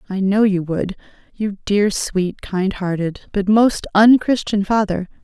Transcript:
I know you would, you dear, sweet, kind-hearted, but most unchristian father.